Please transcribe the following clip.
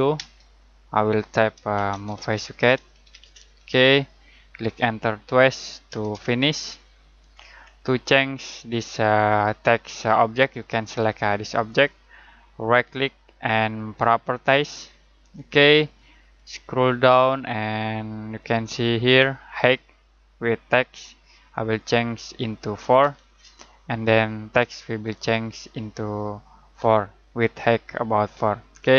I will type move isocat. Okay, click enter twice to finish. To change this text object, you can select this object, right click and properties. Okay, scroll down and you can see here height with text. I will change into 4, and then text will be changed into 4 with height about 4. Okay.